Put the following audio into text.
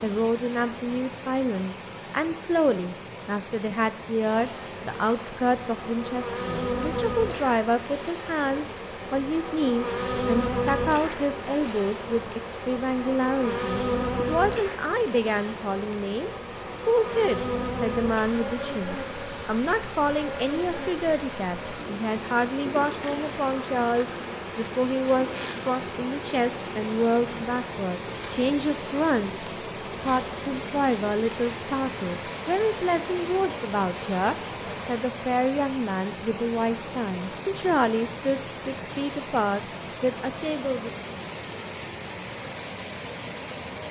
They rode in absolute silence, and slowly, after they had cleared the outskirts of Winchester, Mr. Hoopdriver put his hands on his knees and stuck out his elbows with extreme angularity. "It wasn't I began calling names." "Who did?" said the man with the chin. "I'm not calling any of you dirty cats." He had hardly got home upon Charles before he was struck in the chest and whirled backward. "Change of front," thought Hoopdriver, a little startled. "Very pleasant roads about here," said the fair young man with the white tie. He and Charlie stood 6 feet apart, with a table between them.